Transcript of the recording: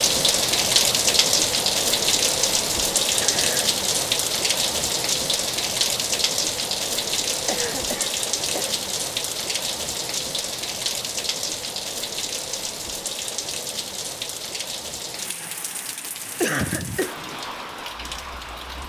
(no speech)